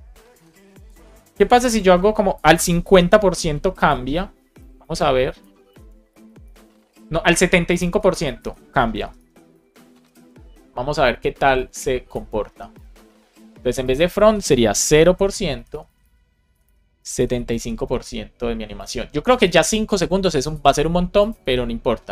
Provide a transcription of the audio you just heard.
¿Qué pasa si yo hago como al 50% cambia? Vamos a ver. No, al 75% cambia. Vamos a ver qué tal se comporta. Entonces en vez de front sería 0%, 75% de mi animación. Yo creo que ya 5 segundos va a ser un montón, pero no importa.